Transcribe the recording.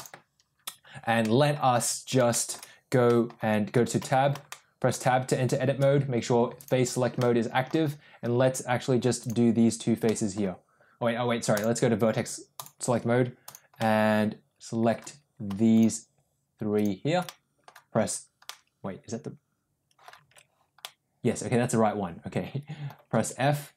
And let us just go to tab, press tab to enter edit mode, make sure face select mode is active, and let's actually just do these two faces here. Oh wait, sorry, let's go to vertex select mode and select these three here. Press, wait, is that the, yes, okay, that's the right one. Okay, press F